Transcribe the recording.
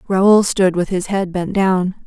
Raoul stood with his head bent down,